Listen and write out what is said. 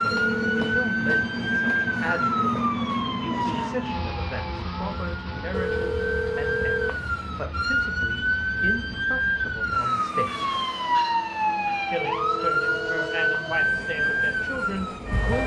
Film length is admirable due to the succession of events, proper narrative and end, but physically impracticable on the stage. Killing Sterling, her and inviting Taylor and their children